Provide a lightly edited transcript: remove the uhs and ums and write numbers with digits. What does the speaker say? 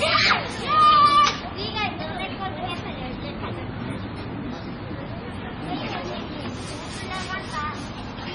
(no speech)